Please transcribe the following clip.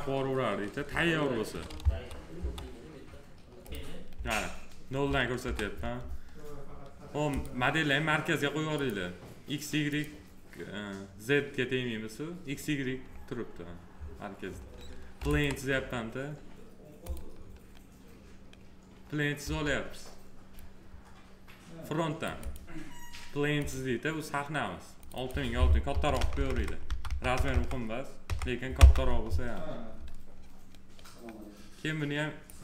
qo'raverardik, tayyor bo'lsa. Mana 0 dan ko'rsatyapman. Hop, modellarni markazga qo'yib yuboringlar. X, Y, Z ga tegmaymiz-ku? X, Y turibdi markazda. Plane chizyapman-da. Plane chizyapmiz. Frontdan. Plane chizdik-da, bu sahnamiz. 6000 kattaroq qo'yaveraylik. Razmer muhim emas, lekin kattaroq bo'lsa ham. Keyin buni ham